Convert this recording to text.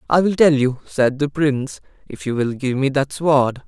"I will tell you," said the prince, "if you will give me that sword."